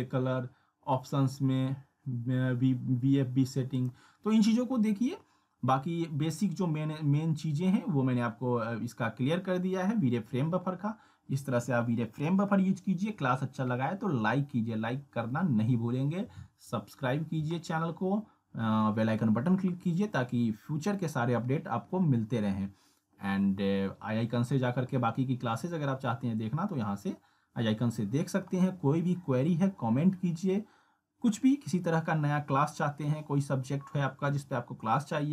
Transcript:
Colour, options में VFB setting, तो इन चीज़ों को देखिए। बाकी बेसिक जो मेन चीज़ें हैं वो मैंने आपको इसका क्लियर कर दिया है VREF फ्रेम बफर का। इस तरह से आप VREF फ्रेम बफर यूज कीजिए। क्लास अच्छा लगा है तो लाइक कीजिए, लाइक करना नहीं भूलेंगे। सब्सक्राइब कीजिए चैनल को, बेल आइकन बटन क्लिक कीजिए ताकि फ्यूचर के सारे अपडेट आपको मिलते रहें। एंड आई आइकन से जाकर के बाकी की क्लासेज अगर आप चाहते हैं देखना तो यहाँ से आई आइकन से देख सकते हैं। कोई भी क्वेरी है कमेंट कीजिए, कुछ भी किसी तरह का नया क्लास चाहते हैं, कोई सब्जेक्ट है आपका जिस पे आपको क्लास चाहिए